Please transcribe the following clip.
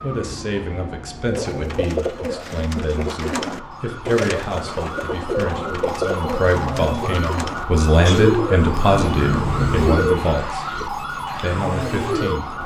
What a saving of expense it would be, exclaimed Benzu, if every household could be furnished with its own private volcano, was landed and deposited in one of the vaults. Then on the 15th,